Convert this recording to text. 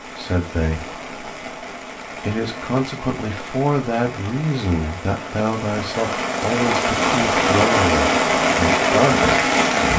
said they, it is consequently for that reason that thou thyself always becomest lonely and darkest